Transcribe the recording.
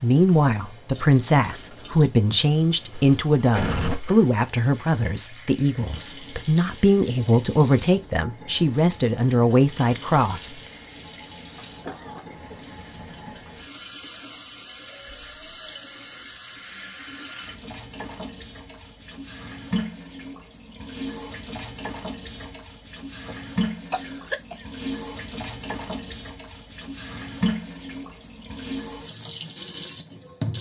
Meanwhile, the princess, who had been changed into a dove, flew after her brothers, the eagles. But not being able to overtake them, she rested under a wayside cross.